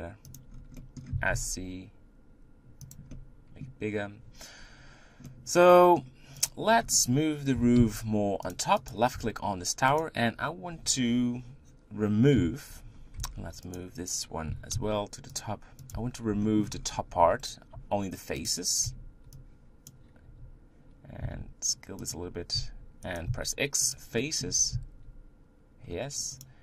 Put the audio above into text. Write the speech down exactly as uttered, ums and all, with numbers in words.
as C, make it bigger. So let's move the roof more on top. Left click on this tower, and I want to remove, let's move this one as well to the top. I want to remove the top part, only the faces, and scale this a little bit and press X, faces, yes,